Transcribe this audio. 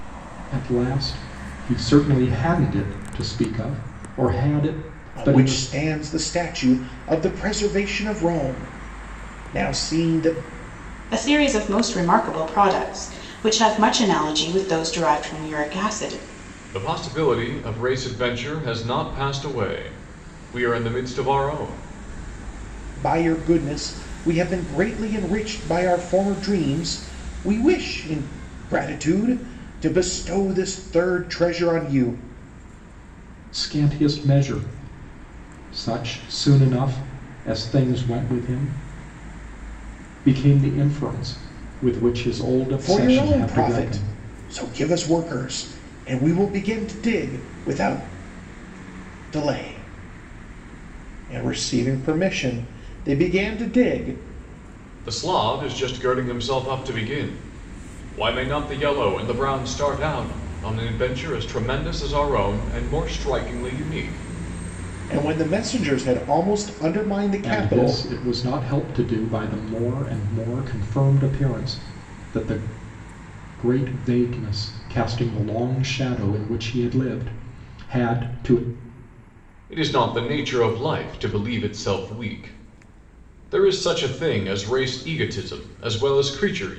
At last, he certainly hadn't it to speak of, or had it, but which stands the statue of the preservation of Rome, now seen a series of most remarkable products, which have much analogy with those derived from uric acid. The possibility of race adventure has not passed away. We are in the midst of our own. By your goodness, we have been greatly enriched by our former dreams. We wish, in gratitude, to bestow this third treasure on you. Scantiest measure, such soon enough as things went with him, became the inference with which his old obsession had begun. For your own profit, so give us workers, and we will begin to dig without delay. And receiving permission, they began to dig. The Slav is just girding himself up to begin. Why may not the yellow and the brown start out on an adventure as tremendous as our own and more strikingly unique? And when the messengers had almost undermined the capital, this it was not helped to do by the more and more confirmed appearance that the great vagueness casting the long shadow in which he had lived had to... It is not the nature of life to believe itself weak. There is such a thing as race egotism as well as creature